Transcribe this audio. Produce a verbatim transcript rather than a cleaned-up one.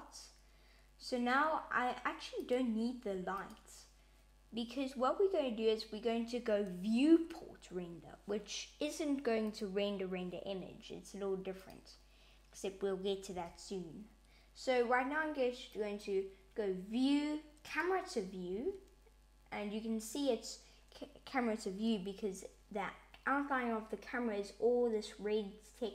So now I actually don't need the lights, because what we're going to do is we're going to go viewport render, which isn't going to render render image. It's a little different, except we'll get to that soon. So right now I'm going to go view, camera to view, and you can see it's ca camera to view because that outline of the camera is all this red text